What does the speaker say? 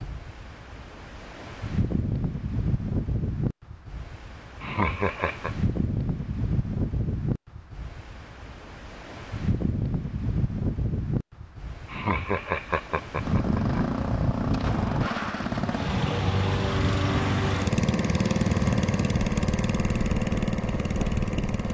(no speech)